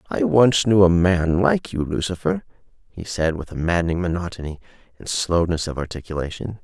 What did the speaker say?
"I once knew a man like you, Lucifer," he said with a maddening monotony and slowness of articulation.